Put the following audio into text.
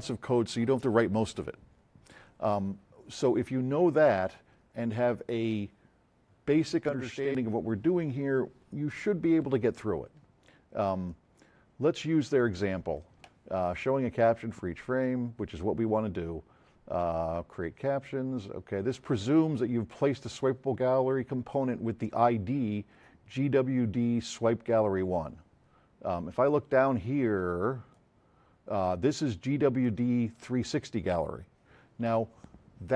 of code so you don't have to write most of it. So if you know that and have a basic understanding of what we're doing here, you should be able to get through it. Let's use their example, showing a caption for each frame, which is what we want to do. Create captions. Okay, this presumes that you've placed a swipeable gallery component with the ID GWD Swipe Gallery 1. If I look down here, this is GWD 360 Gallery. Now,